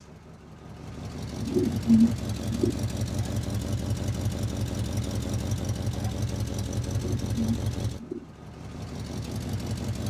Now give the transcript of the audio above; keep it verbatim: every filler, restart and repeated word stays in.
(no speech)